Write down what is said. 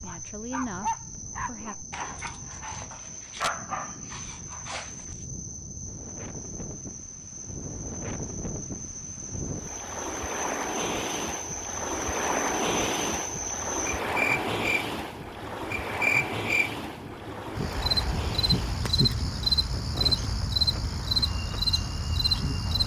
Naturally enough, perhaps.